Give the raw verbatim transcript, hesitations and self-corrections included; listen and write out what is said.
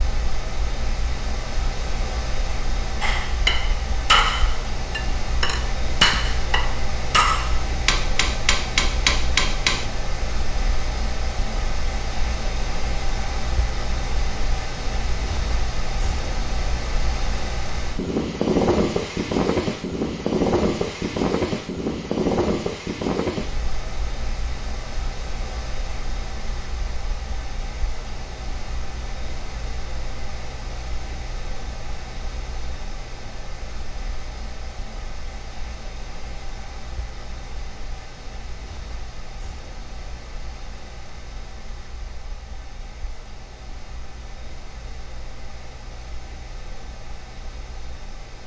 (no speech)